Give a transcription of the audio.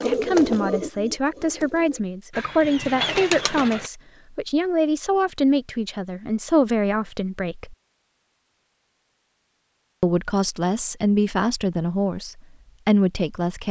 had come to Modestly to act as her bridesmaids, according to that favourite promise which young ladies so often make to each other, and so very often break. Would cost less and be faster than a horse, and would take less care.